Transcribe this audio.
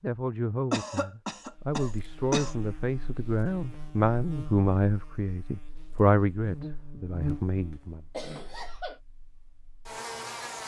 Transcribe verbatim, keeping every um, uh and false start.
Therefore Jehovah said, I will destroy from the face of the ground man whom I have created, for I regret that I have made man.